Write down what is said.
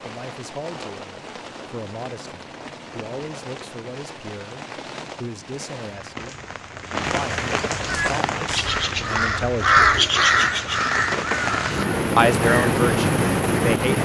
But life is hard to live for a modest man, who always looks for what is pure, who is disinterested, quiet, thoughtless, and intelligent. Eyes their own virtue. They hate